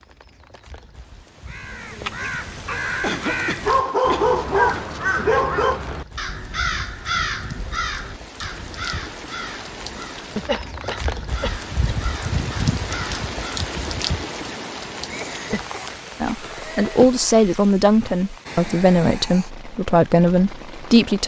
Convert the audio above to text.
And all the sailors on the Duncan, to venerate him, replied Glenarvan, deeply